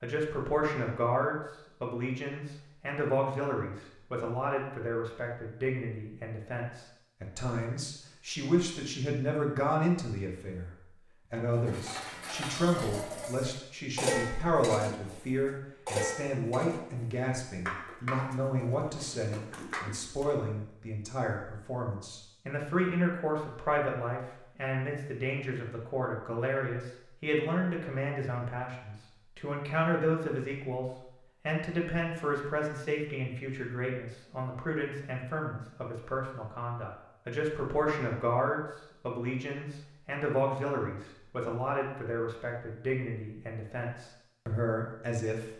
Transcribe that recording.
a just proportion of guards, of legions, and of auxiliaries was allotted for their respective dignity and defense. At times, she wished that she had never gone into the affair. At others, she trembled lest she should be paralyzed with fear and stand white and gasping, not knowing what to say and spoiling the entire performance. In the free intercourse of private life and amidst the dangers of the court of Galerius, he had learned to command his own passions, to encounter those of his equals, and to depend for his present safety and future greatness on the prudence and firmness of his personal conduct. A just proportion of guards, of legions, and of auxiliaries was allotted for their respective dignity and defense. For her, as if